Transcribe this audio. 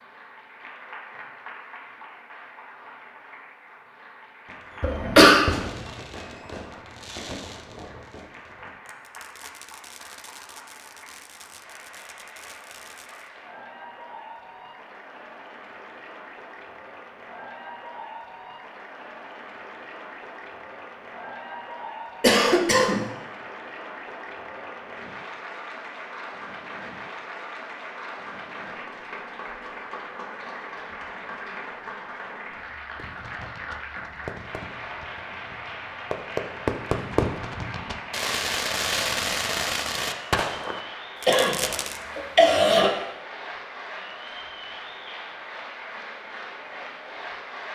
(no speech)